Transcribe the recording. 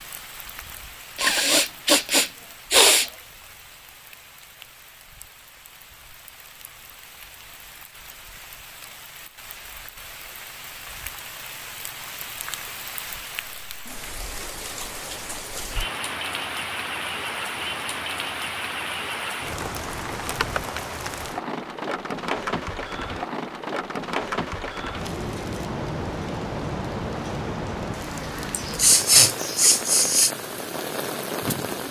(no speech)